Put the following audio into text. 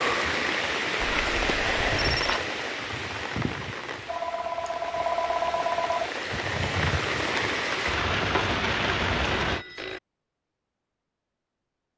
(no speech)